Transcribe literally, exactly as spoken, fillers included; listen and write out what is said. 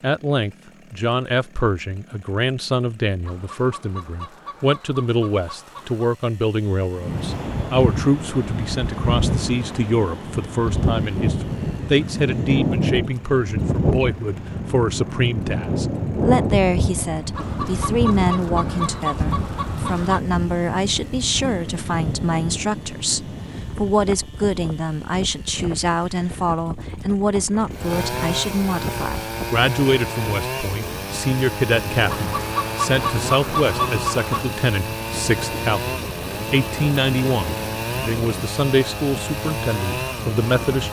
At length, John F. Pershing, a grandson of Daniel, the first immigrant, went to the Middle West to work on building railroads. Our troops were to be sent across the seas to Europe for the first time in history. Theirs had indeed been shaping Pershing from boyhood for a supreme task. "Let there," he said, "be three men walking together. From that number I should be sure to find my instructors. For what is good in them I should choose out and follow, and what is not good I should modify." Graduated from West Point, senior cadet captain, sent to Southwest as second lieutenant, sixth Cavalry. eighteen ninety-one, Pershing was the Sunday school superintendent of the Methodist